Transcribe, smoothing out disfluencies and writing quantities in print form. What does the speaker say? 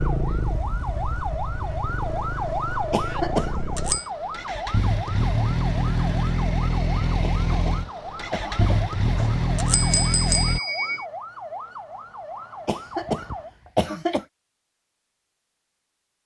(no speech)